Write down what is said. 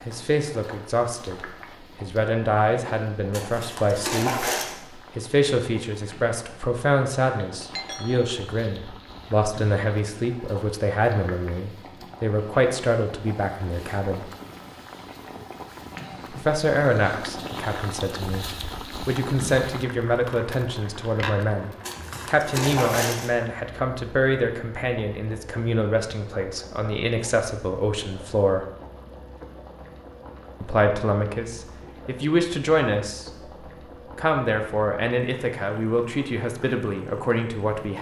His face looked exhausted. His reddened eyes hadn't been refreshed by sleep. His facial features expressed profound sadness, real chagrin. Lost in the heavy sleep of which they had no memory, they were quite startled to be back in their cabin. "Professor Aronnax," the captain said to me, "would you consent to give your medical attentions to one of my men?" Captain Nemo and his men had come to bury their companion in this communal resting place on the inaccessible ocean floor. Replied Telemachus, "If you wish to join us, come therefore, and in Ithaca we will treat you hospitably according to what we have."